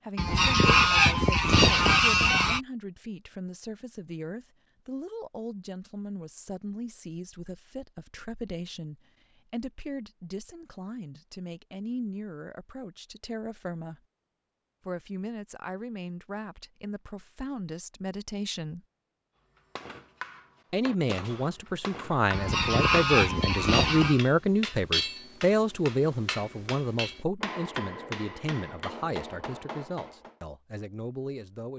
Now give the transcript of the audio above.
Having descended, as I said before, to about 100 feet from the surface of the earth, the little old gentleman was suddenly seized with a fit of trepidation, and appeared disinclined to make any nearer approach to terra firma. For a few minutes I remained wrapped in the profoundest meditation. Any man who wants to pursue crime as a polite diversion and does not read the American newspapers fails to avail himself of one of the most potent instruments for the attainment of the highest artistic results, as ignobly as though